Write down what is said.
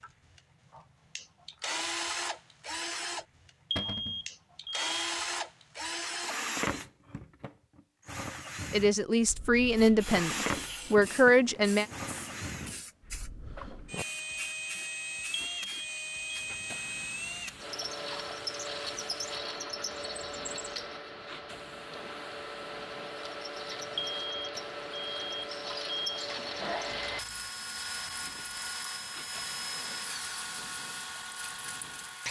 It is at least free and independent, where courage and